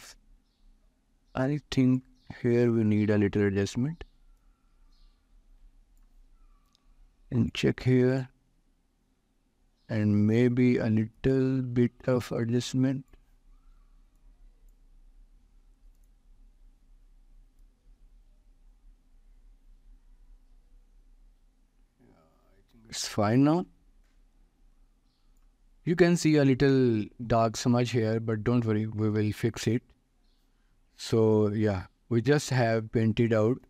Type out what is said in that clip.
I think here we need a little adjustment. And check here. And maybe a little bit of adjustment. It's fine now. You can see a little dark smudge here, but don't worry, we will fix it. So yeah, we just have painted out